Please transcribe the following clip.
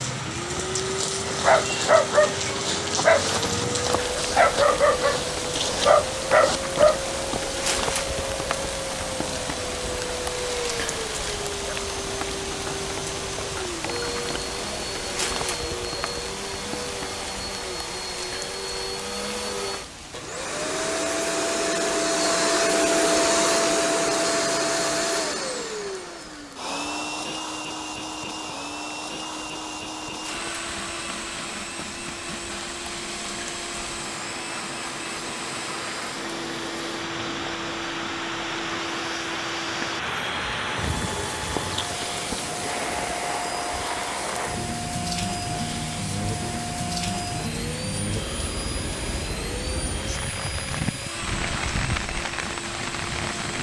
(no speech)